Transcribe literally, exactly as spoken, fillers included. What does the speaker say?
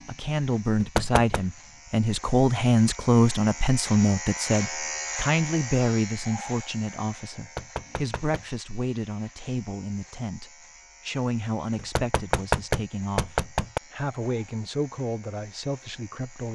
A candle burned beside him, and his cold hands closed on a pencil note that said, "Kindly bury this unfortunate officer." His breakfast waited on a table in the tent, showing how unexpected was his taking off. Half awake and so cold that I selfishly crept over